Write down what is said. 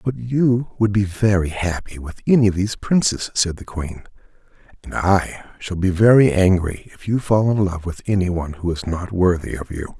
"But you would be very happy with any of these princes," said the queen, "and I shall be very angry if you fall in love with anyone who is not worthy of you."